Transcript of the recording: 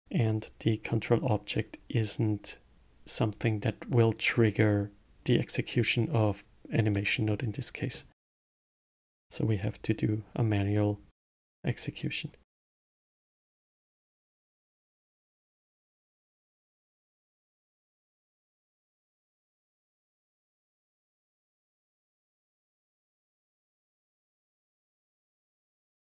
and the control object isn't something that will trigger the execution of animation node in this case. So we have to do a manual execution.